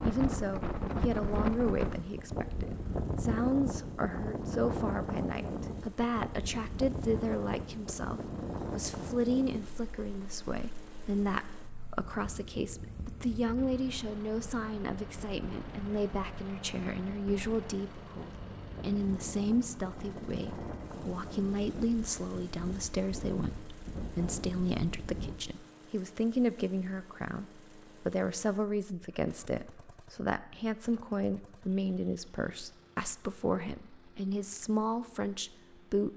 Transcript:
Even so, he had a longer wait than he expected. Sounds are heard so far by night. A bat, attracted thither like himself, was flitting and flickering this way and that across the casement. But the young lady showed no sign of excitement and lay back in her chair in her usual deep pose, and in the same stealthy way, walking lightly and slowly down the stairs they went. Then Stanley entered the kitchen. He was thinking of giving her a crown, but there were several reasons against it, so that handsome coin remained in his purse, grasped before him, and his small French boot